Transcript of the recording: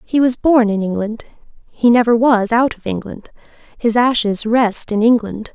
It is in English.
He was born in England. He never was out of England. His ashes rest in England.